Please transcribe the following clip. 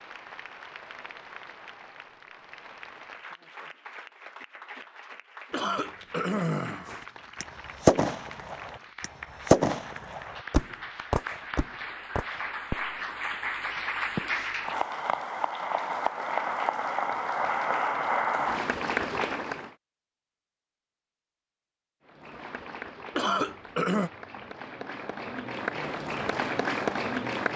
(no speech)